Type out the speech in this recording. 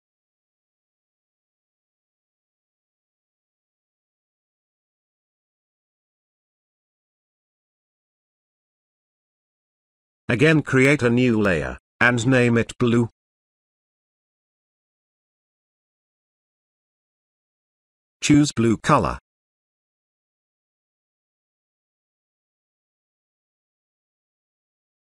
Again, create a new layer, and name it blue. Choose blue color.